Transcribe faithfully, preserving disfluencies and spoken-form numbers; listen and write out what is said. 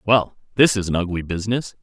Well, this is an ugly business.